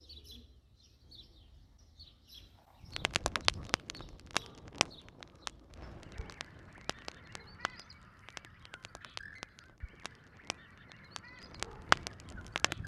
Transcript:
(no speech)